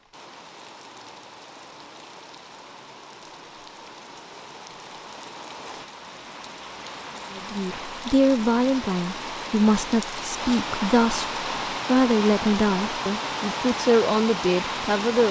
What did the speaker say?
Agreed. Dear Valentine, you must not speak thus. Rather let me die. He puts her on the bed, cover the